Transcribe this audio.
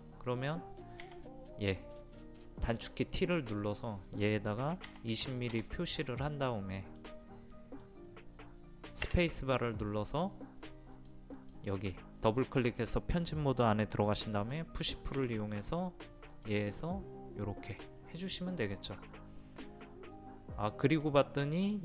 그러면 얘 단축키 T를 눌러서 얘에다가 20mm 표시를 한 다음에 스페이스바를 눌러서 여기 더블 클릭해서 편집 모드 안에 들어가신 다음에 푸시풀을 이용해서 얘에서 요렇게 해주시면 되겠죠. 그리고 봤더니